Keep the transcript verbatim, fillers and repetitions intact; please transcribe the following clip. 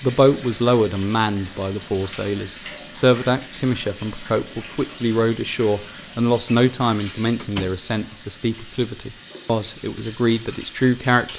The boat was lowered and manned by the four sailors. Servadac, Timascheff and Procope were quickly rowed ashore and lost no time in commencing their ascent of the steep acclivity. It was agreed that its true character